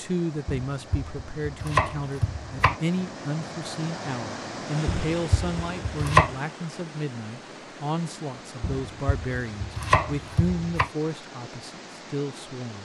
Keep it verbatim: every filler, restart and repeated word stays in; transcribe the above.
Two, that they must be prepared to encounter at any unforeseen hour, in the pale sunlight or in the blackness of midnight, onslaughts of those barbarians with whom the forest opposite still swarmed.